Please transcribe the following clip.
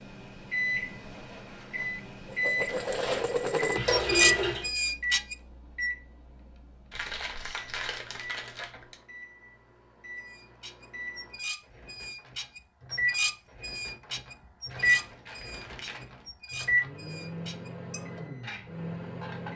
(no speech)